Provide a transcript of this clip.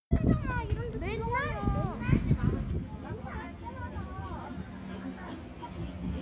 (no speech)